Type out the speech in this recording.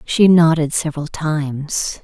She nodded several times.